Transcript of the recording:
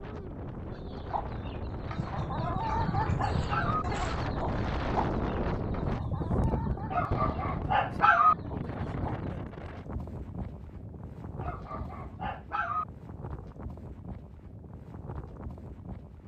(no speech)